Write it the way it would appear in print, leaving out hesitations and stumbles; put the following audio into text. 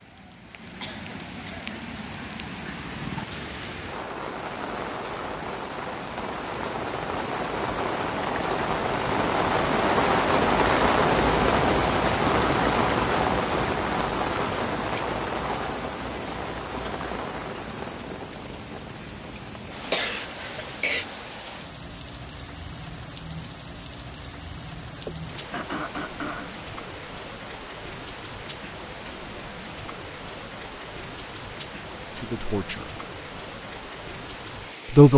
to the torture. Though the